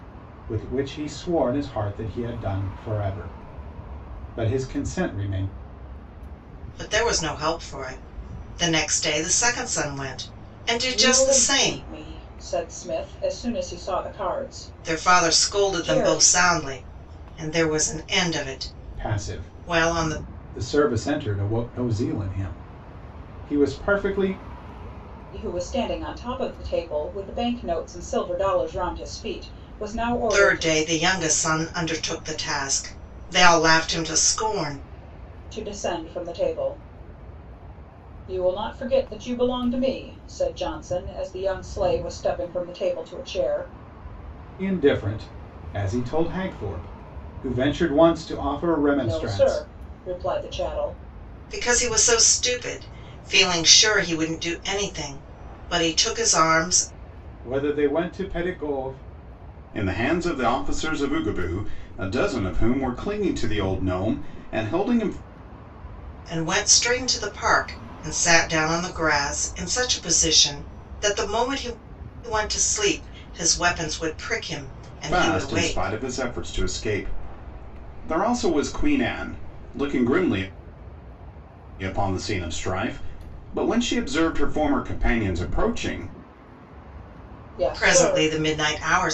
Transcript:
with which he swore in his heart that he had done forever. But his consent remained. But there was no help for it. The next day the second son went, and did just the same, said Smith as soon as he saw the cards. Their father scolded them both soundly, and there was an end of it. Passive. Well, on the service entered awoke no zeal in him. He was perfectly... Who was standing on top of the table with the banknotes and silver dollars round his feet, was now ordered... Third day the youngest son undertook the task. They all laughed him to scorn. To descend from the table. You will not forget that you belong to me, said Johnson, as the young slave was stepping from the table to a chair. Indifferent, as he told Hagthorpe, who ventured once to offer a remonstrance. No, sir, replied the chattel. Because he was so stupid, feeling sure he wouldn't do anything. But he took his arms. Whether they went to Petit-Goâve. In the hands of the officers of Oogaboo, a dozen of whom were clinging to the old gnome and holding him, and went straight into the park and sat down on the grass in such a position that the moment he went to sleep, his weapons would prick him, and he would wake. In spite of his efforts to escape. There also was Queen Anne, looking grimly upon the scene of strife, but when she observed her former companions approaching... Presently the midnight hour